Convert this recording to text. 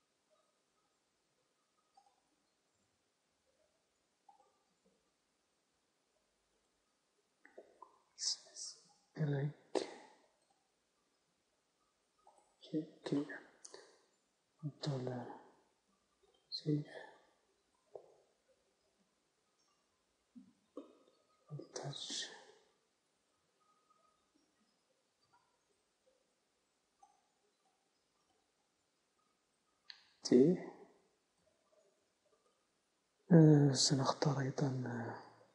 OK. $, save. Touch. سنختار أيضا